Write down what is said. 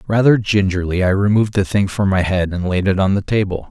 Rather gingerly, I removed the thing from my head and laid it on the table.